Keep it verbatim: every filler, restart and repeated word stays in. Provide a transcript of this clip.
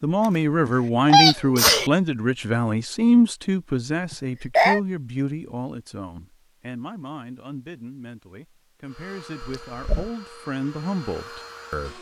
The Maumee River, winding through a splendid rich valley, seems to possess a peculiar beauty all its own, and my mind, unbidden mentally, compares it with our old friend the Humboldt.